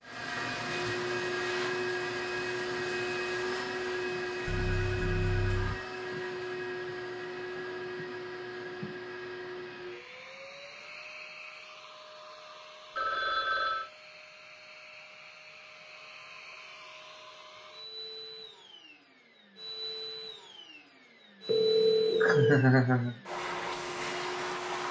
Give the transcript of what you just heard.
(no speech)